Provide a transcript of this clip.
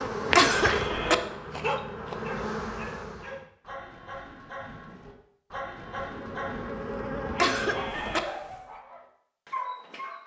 (no speech)